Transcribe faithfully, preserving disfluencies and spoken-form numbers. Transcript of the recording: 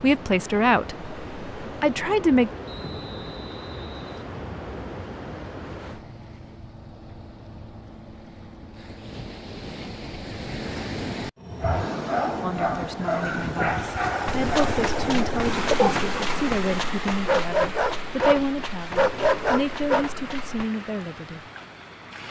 We have placed her out. I tried to make... wonder if there's not any advice. I had hoped those two intelligent creatures would see their way to keeping me forever, but they want to travel, and they feel used to consuming of their liberty.